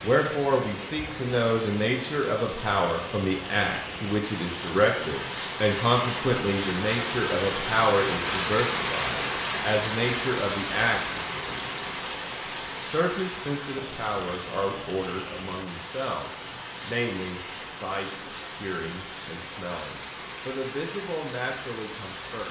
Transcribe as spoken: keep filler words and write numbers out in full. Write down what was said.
Wherefore we seek to know the nature of a power from the act to which it is directed, and consequently the nature of a power is diversified, as the nature of the act. Certain sensitive powers are ordered among themselves, namely sight, hearing, and smelling. For the visible naturally comes first,